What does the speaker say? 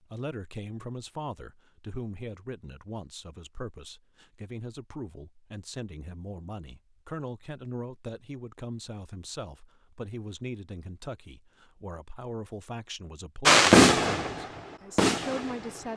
A letter came from his father, to whom he had written at once of his purpose, giving his approval and sending him more money. Colonel Kenton wrote that he would come south himself, but he was needed in Kentucky, where a powerful faction was opposed. I showed my deception.